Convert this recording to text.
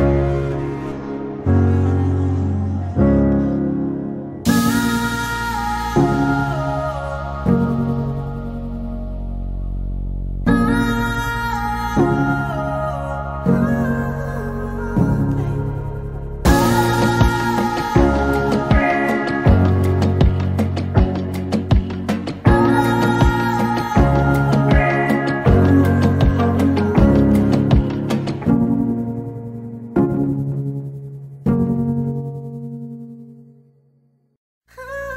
(no speech)